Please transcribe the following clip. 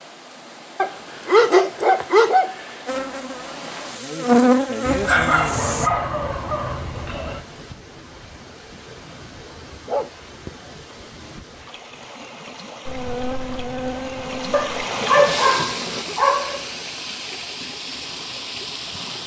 (no speech)